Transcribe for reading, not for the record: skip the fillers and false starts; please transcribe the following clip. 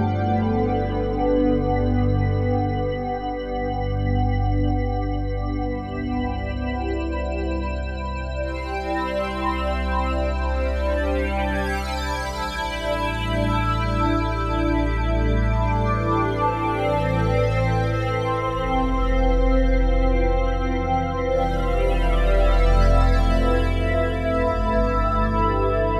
(no speech)